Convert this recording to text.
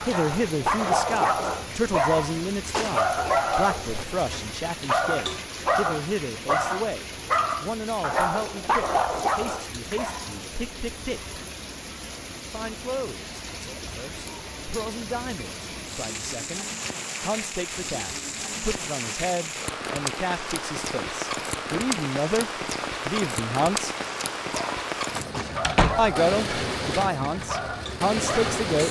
Hither, hither, through the sky, turtle doves in linnets fly, blackbird, thrush, and chaffinch gay, hither, hither, haste the way. One and all, come help me quick, haste you, pick, pick, pick. Fine clothes, said the first. Pearls and diamonds, cried the second. Hans takes the cap, puts it on his head, and the calf kicks his face. Good evening, mother. Good evening, Hans. Goodbye, Gretel. Goodbye, Hans. Hans takes the goat